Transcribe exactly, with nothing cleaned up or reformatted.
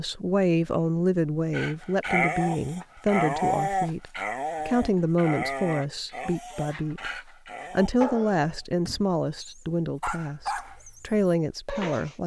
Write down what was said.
Wave on livid wave leapt into being, thundered to our feet, counting the moments for us, beat by beat, until the last and smallest dwindled past, trailing its pallor like